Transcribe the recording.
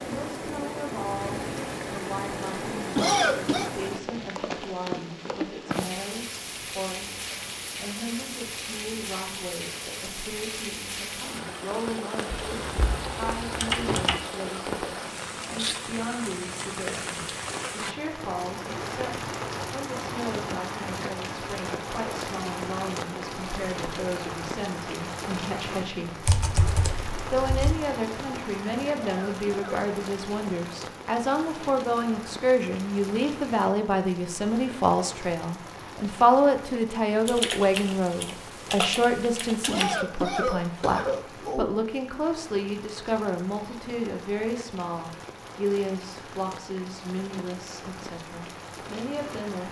Though in any other country, many of them would be regarded as wonders. As on the foregoing excursion, you leave the valley by the Yosemite Falls Trail and follow it to the Tioga Wagon Road, a short distance east of Porcupine Flat. But looking closely, you discover a multitude of very small Gilias, Phloxes, Mimulus, etc. Many of them are